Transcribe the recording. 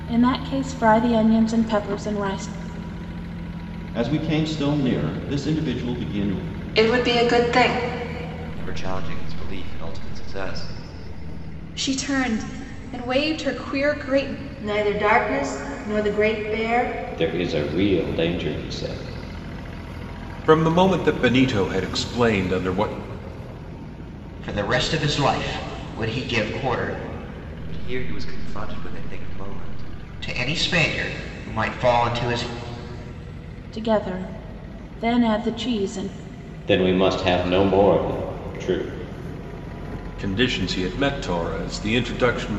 In that case, fry the onions and peppers and rice. As we came still nearer, this individual began. It would be a good thing. Never challenging his belief in ultimate success. She turned and waved her queer great... Neither darkness nor the great bear. There is a real danger, he said. From the moment that Benito had explained under what... For the rest of his life would he give quarter. But here he was confronted with a thick moment. To any Spaniard who might fall into his... Together. Then add the cheese and... Then we must have no more of them. True. Conditions he had met, Torres, the introduction